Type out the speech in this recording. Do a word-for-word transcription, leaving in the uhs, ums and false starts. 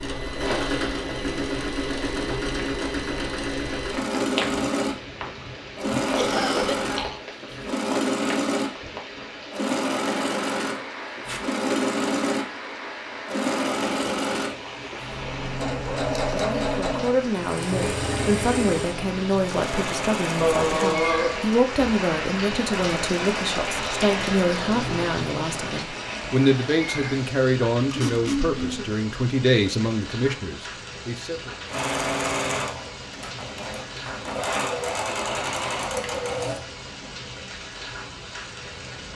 Quarter of an hour more, when suddenly there came a noise like people struggling inside the house. He walked down the road and went into one or two liquor shops, staying for nearly half an hour in the last of them. When the debates had been carried on to no purpose during twenty days among the commissioners, they separated.